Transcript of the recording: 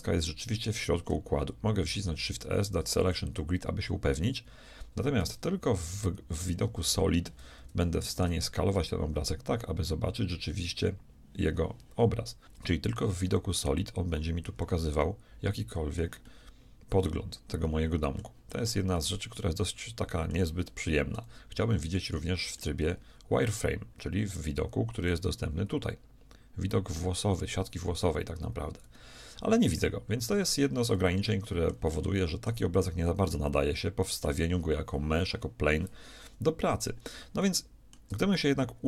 jest rzeczywiście w środku układu. Mogę wcisnąć Shift S, dać Selection to Grid, aby się upewnić. Natomiast tylko w widoku Solid będę w stanie skalować ten obrazek tak, aby zobaczyć rzeczywiście jego obraz. Czyli tylko w widoku Solid on będzie mi tu pokazywał jakikolwiek podgląd tego mojego domku. To jest jedna z rzeczy, która jest dosyć taka niezbyt przyjemna. Chciałbym widzieć również w trybie wireframe, czyli w widoku, który jest dostępny tutaj. Widok włosowy, siatki włosowej tak naprawdę. Ale nie widzę go, więc to jest jedno z ograniczeń, które powoduje, że taki obrazek nie za bardzo nadaje się po wstawieniu go jako mesh, jako plane do pracy. No więc gdybym się jednak